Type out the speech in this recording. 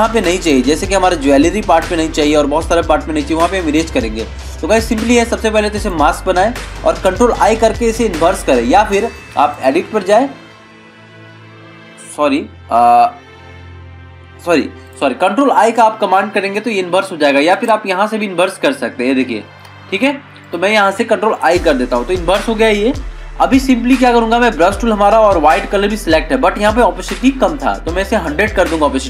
यहाँ पे नहीं चाहिए, जैसे कि हमारा ज्वेलरी पार्ट पे नहीं चाहिए और बहुत सारे पार्ट में नहीं चाहिए, वहाँ पे हम इरेज करेंगे। तो गाइस सिंपली है, सबसे पहले तो इसे मास्क बनाएं और कंट्रोल आई करके इसे इन्वर्स करें, या फिर आप एडिट पर जाएं, सॉरी कंट्रोल आई का आप कमांड करेंगे तो ये इन्वर्स हो जाएगा, या फिर आप यहाँ से भी इन्वर्स कर सकते हैं, देखिए ठीक है। तो मैं यहाँ से कंट्रोल आई कर देता हूँ तो इन्वर्स हो गया ये। अभी सिंपली क्या करूंगा मैं, ब्रश टूल हमारा और व्हाइट कलर भी सिलेक्ट है, बट यहाँ पे ऑपेसिटी कम था तो मैं इसे 100 कर दूंगा ऑपेसिटी